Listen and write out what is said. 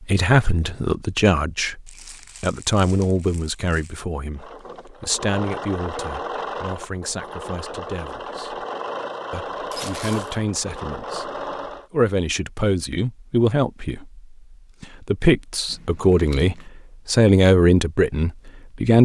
It happened that the judge, at the time when Alban was carried before him, was standing at the altar and offering sacrifice to devils. You can obtain settlements, or if any should oppose you, we will help you. The Picts, accordingly, sailing over into Britain, began